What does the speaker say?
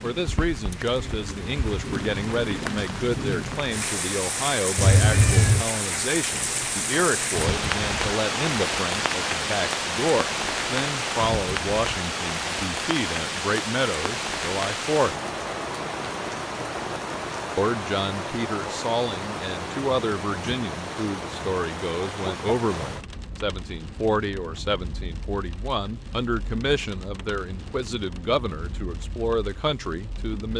For this reason, just as the English were getting ready to make good their claim to the Ohio by actual colonization, the Iroquois began to let in the French at the back door. Then followed Washington's defeat at Great Meadows, July 4th. Lord John Peter Salling and 2 other Virginians, who the story goes went overland, 1740 or 1741, under commission of their inquisitive governor to explore the country to the